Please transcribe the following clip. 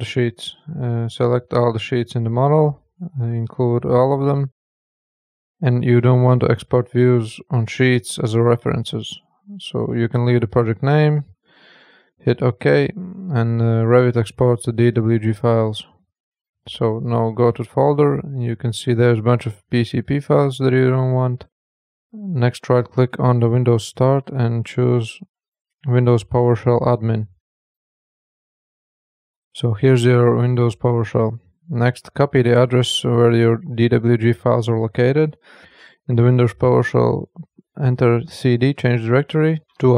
the sheets. Select all the sheets in the model, include all of them, and you don't want to export views on sheets as references. So you can leave the project name, hit OK, and Revit exports the DWG files. So now go to the folder, and you can see there's a bunch of PCP files that you don't want. Next, right click on the Windows Start and choose Windows PowerShell Admin. So here's your Windows PowerShell. Next, copy the address where your DWG files are located. In the Windows PowerShell, enter cd change directory to